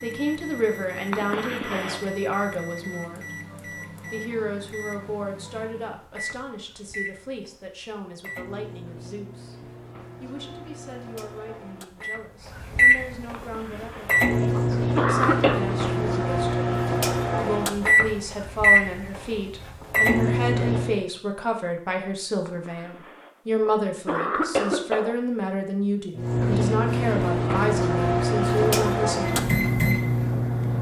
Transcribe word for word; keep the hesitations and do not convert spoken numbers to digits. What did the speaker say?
They came to the river and down to the place where the Argo was moored. The heroes who were aboard started up, astonished to see the fleece that shone as with the lightning of Zeus. You wish it to be said you are right in being jealous, when there is no ground whatever. Beside the nest was the golden fleece had fallen at her feet, and her head and face were covered by her silver veil. Your mother, Philippe, sees further in the matter than you do, and does not care about advising you, since you will not listen to her.